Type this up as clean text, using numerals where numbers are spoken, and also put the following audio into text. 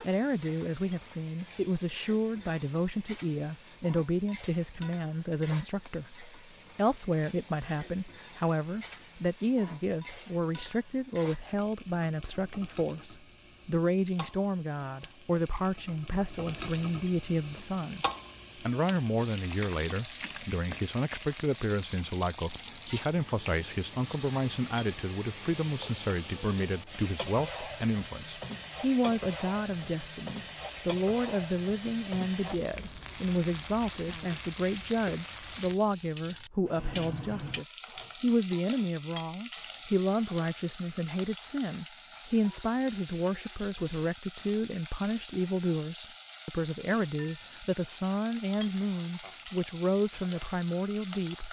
At Eridu, as we have seen, it was assured by devotion to Ea and obedience to his commands as an instructor. Elsewhere it might happen, however, that Ea's gifts were restricted or withheld by an obstructing force, the raging storm god, or the parching, pestilence-bringing deity of the sun. And rather more than a year later, during his unexpected appearance in Sulaco, he had emphasized his uncompromising attitude with the freedom of sincerity permitted to his wealth and influence. He was a god of destiny, the lord of the living and the dead, and was exalted as the great judge, the lawgiver who upheld justice. He was the enemy of wrong. He loved righteousness and hated sin. He inspired his worshippers with rectitude and punished evildoers. Worshippers of Eridu, that the sun and moon, which rose from the primordial deep,